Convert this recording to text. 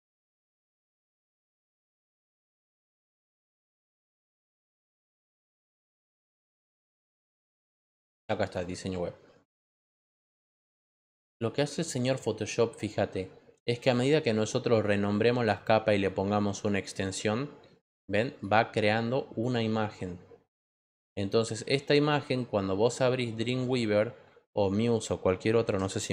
Acá está, diseño web. Lo que hace el señor Photoshop, fíjate, es que a medida que nosotros renombremos las capas y le pongamos una extensión, ¿ven? Va creando una imagen. Entonces esta imagen, cuando vos abrís Dreamweaver o Muse o cualquier otro, no sé si